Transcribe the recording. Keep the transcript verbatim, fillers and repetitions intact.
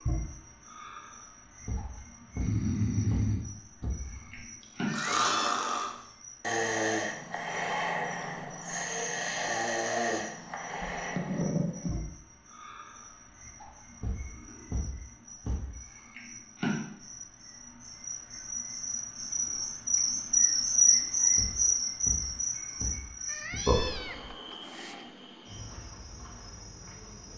Oh.